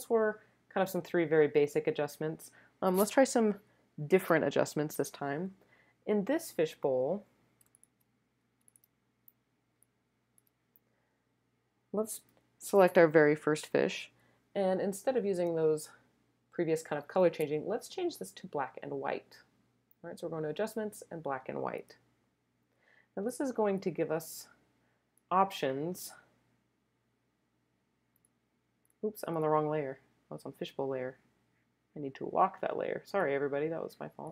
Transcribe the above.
were kind of some 3 very basic adjustments. Let's try some different adjustments this time. In this fishbowl, let's select our very first fish, and instead of using those previous kind of color changing, let's change this to black and white. All right, so we're going to adjustments and black and white. Now this is going to give us options. Oops, I'm on the wrong layer. Oh, it's on fishbowl layer. I need to lock that layer. Sorry everybody, that was my fault.